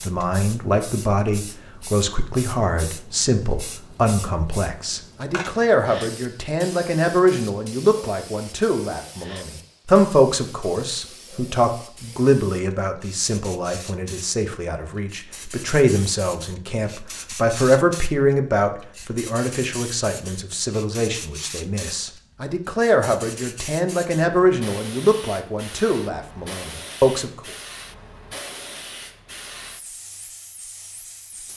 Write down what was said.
The mind, like the body, grows quickly hard, simple, uncomplex. I declare, Hubbard, you're tanned like an aboriginal, and you look like one too, laughed Maloney. Some folks, of course, who talk glibly about the simple life when it is safely out of reach, betray themselves in camp by forever peering about for the artificial excitements of civilization which they miss. I declare, Hubbard, you're tanned like an aboriginal, and you look like one too, laughed Maloney. Folks, of course.